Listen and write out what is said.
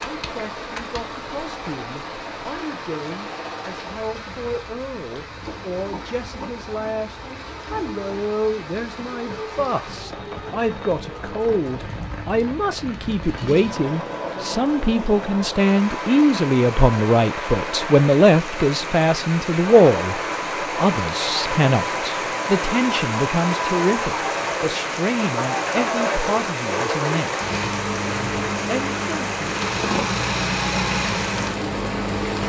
In quest of Dr. Costume, undergoing as Hellboy Earl or Jessica's Last. Hello, there's my bus. I've got a cold. I mustn't keep it waiting. Some people can stand easily upon the right foot when the left is fastened to the wall. Others cannot. The tension becomes terrific. The strain on every part of you is immense. End quote.